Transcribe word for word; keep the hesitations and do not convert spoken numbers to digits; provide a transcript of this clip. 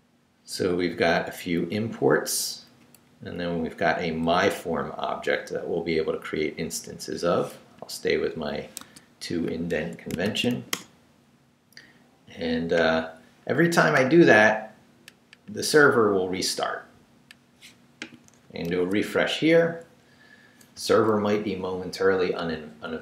So we've got a few imports, and then we've got a MyForm object that we'll be able to create instances of. I'll stay with my two indent convention. And uh, every time I do that, the server will restart. And do a refresh here. Server might be momentarily un unavailable.